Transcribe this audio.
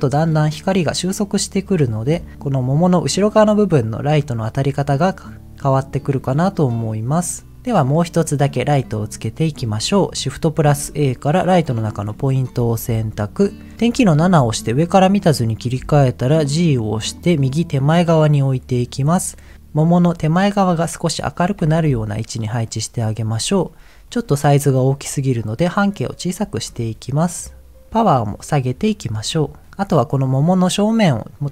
とだんだん光が収束してくるので、この桃の後ろ側の部分のライトの当たり方が変わってくるかなと思います。ではもう一つだけライトをつけていきましょう。シフトプラス A からライトの中のポイントを選択。点キーの7を押して上から見た図に切り替えたら G を押して右手前側に置いていきます。桃の手前側が少し明るくなるような位置に配置してあげましょう。ちょっとサイズが大きすぎるので半径を小さくしていきます。パワーも下げていきましょう。あとはこの桃の正面を